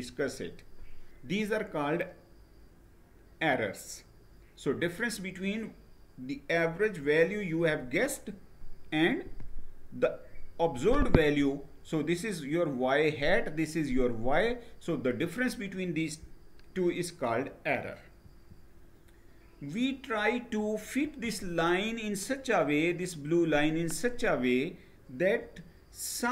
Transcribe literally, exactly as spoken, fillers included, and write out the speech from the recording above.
discuss it. These are called errors. So difference between the average value you have guessed and the observed value. So this is your y hat, this is your y. So the difference between these two is called error. We try to fit this line in such a way, this blue line in such a way that some